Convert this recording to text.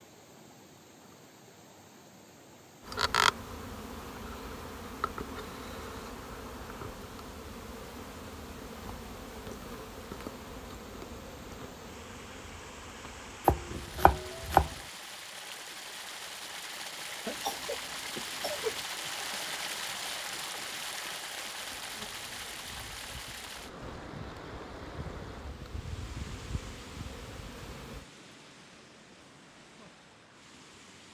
(no speech)